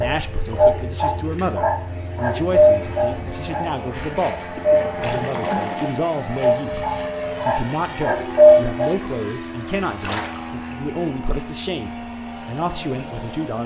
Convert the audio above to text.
Ashburnel took the dishes to her mother, rejoicing to think she should now go to the ball. But her mother said, "It is all of no use. You cannot go. You have no clothes and cannot dance, and you would only put us to shame." And off she went with her 2 daughters